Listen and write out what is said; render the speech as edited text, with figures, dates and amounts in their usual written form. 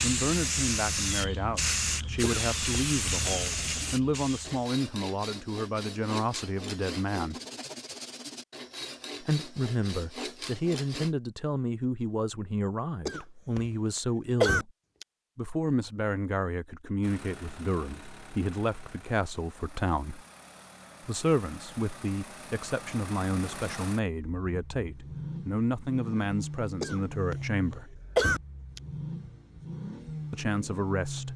When Bernard came back and married Alice, she would have to leave the Hall and live on the small income allotted to her by the generosity of the dead man. And remember that he had intended to tell me who he was when he arrived, only he was so ill. Before Miss Berengaria could communicate with Durham, he had left the castle for town. The servants, with the exception of my own especial maid, Maria Tate, know nothing of the man's presence in the turret chamber. The chance of arrest,